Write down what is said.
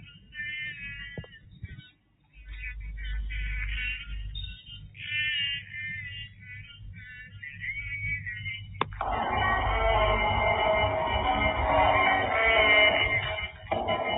(no speech)